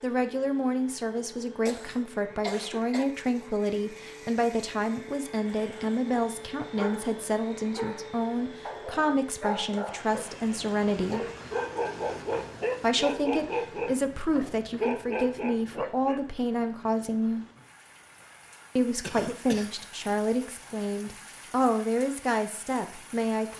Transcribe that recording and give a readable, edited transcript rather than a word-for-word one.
The regular morning service was a great comfort by restoring their tranquility, and by the time it was ended, Amabel's countenance had settled into its own calm expression of trust and serenity. I shall think it is a proof that you can forgive me for all the pain I'm causing you. It was quite finished, Charlotte exclaimed. Oh, there is Guy's step. May I